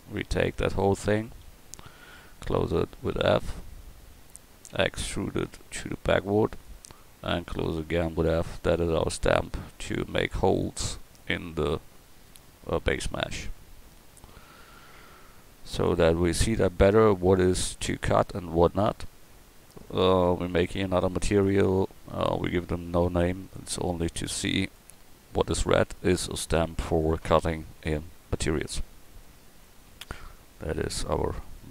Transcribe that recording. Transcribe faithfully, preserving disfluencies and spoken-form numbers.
retake that whole thing, close it with F, extrude it to the backward, and close again with F. That is our stamp to make holes in the uh, base mesh, so that we see that better what is to cut and what not. Uh, we're making another material, uh, we give them no name, it's only to see what is red is a stamp for cutting in materials. That is our